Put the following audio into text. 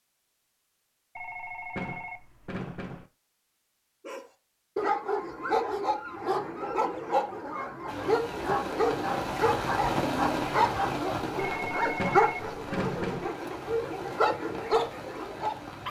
(no speech)